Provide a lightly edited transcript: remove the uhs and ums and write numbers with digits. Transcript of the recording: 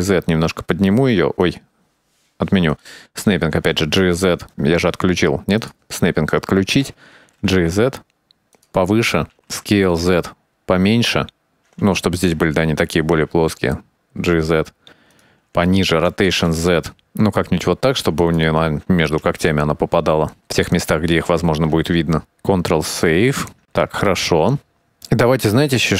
Z немножко подниму ее. Ой, отменю. Снэппинг, опять же, GZ. Я же отключил, нет? Снэппинг отключить. GZ повыше. Scale Z поменьше. Ну, чтобы здесь были, да, не такие более плоские. GZ пониже. Rotation Z. Ну, как-нибудь вот так, чтобы у нее между когтями она попадала. В тех местах, где их, возможно, будет видно. Ctrl-Save. Так, хорошо. И давайте, знаете, еще